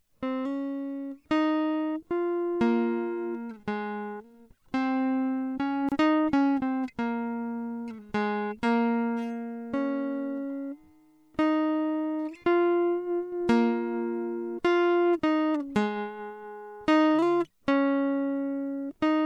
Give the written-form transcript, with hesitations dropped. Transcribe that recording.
(no speech)